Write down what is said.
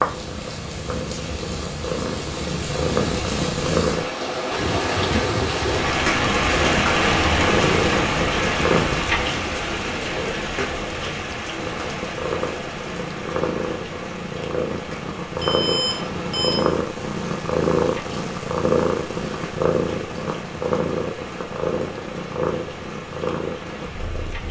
(no speech)